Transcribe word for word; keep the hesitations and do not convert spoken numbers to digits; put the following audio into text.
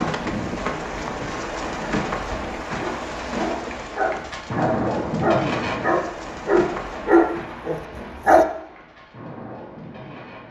(no speech)